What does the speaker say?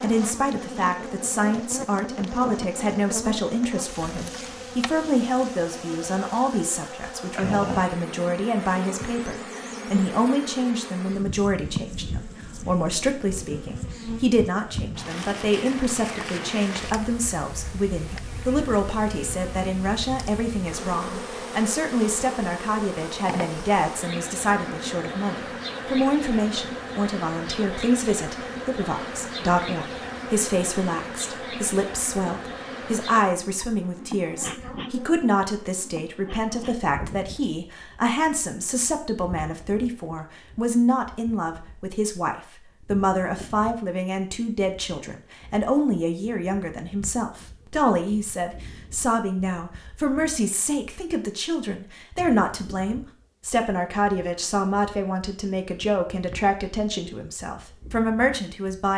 And in spite of the fact that science, art, and politics had no special interest for him, he firmly held those views on all these subjects which were held by the majority and by his paper, and he only changed them when the majority changed them. Or more strictly speaking, he did not change them, but they imperceptibly changed of themselves within him. The Liberal Party said that in Russia everything is wrong, and certainly Stepan Arkadyevich had many debts and was decidedly short of money. For more information, or to volunteer, please visit LibriVox.org. His face relaxed, his lips swelled, his eyes were swimming with tears. He could not at this date repent of the fact that he, a handsome, susceptible man of 34, was not in love with his wife, the mother of 5 living and 2 dead children, and only a year younger than himself. "Dolly," he said, sobbing now, "for mercy's sake, think of the children. They are not to blame." Stepan Arkadyevich saw Matvey wanted to make a joke and attract attention to himself. From a merchant who was buying